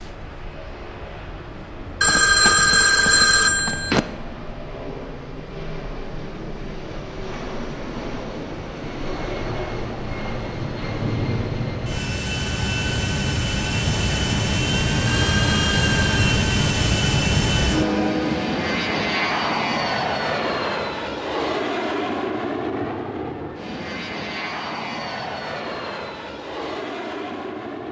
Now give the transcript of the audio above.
(no speech)